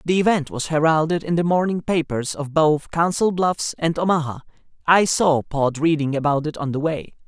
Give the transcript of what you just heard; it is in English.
The event was heralded in the morning papers of both Council Bluffs and Omaha. I saw Pod reading about it on the way.